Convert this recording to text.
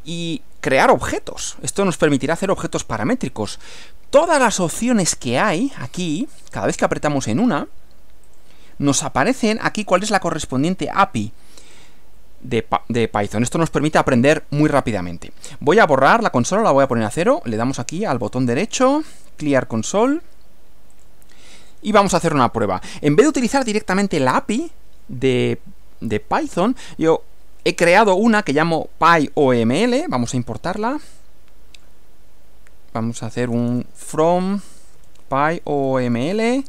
y crear objetos. Esto nos permitirá hacer objetos paramétricos. Todas las opciones que hay aquí, cada vez que apretamos en una, nos aparecen aquí cuál es la correspondiente API de Python. Esto nos permite aprender muy rápidamente. Voy a borrar la consola, la voy a poner a 0. Le damos aquí al botón derecho, Clear Console, y vamos a hacer una prueba. En vez de utilizar directamente la API de Python, yo he creado una que llamo PyOML. Vamos a importarla. Vamos a hacer un from PyOML